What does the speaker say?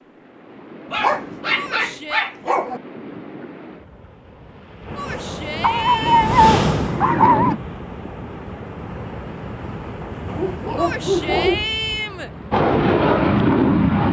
Oh shit! Oh shit! For shame!